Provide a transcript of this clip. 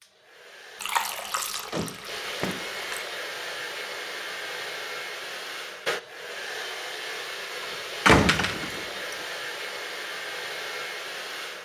(no speech)